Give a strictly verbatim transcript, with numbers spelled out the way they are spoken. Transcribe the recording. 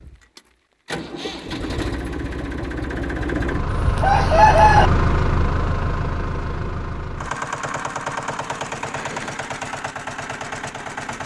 (no speech)